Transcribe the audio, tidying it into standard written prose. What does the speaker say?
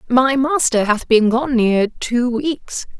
My master hath been gone near 2 weeks.